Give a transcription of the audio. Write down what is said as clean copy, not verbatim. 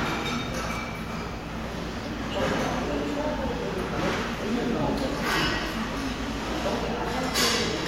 (no speech)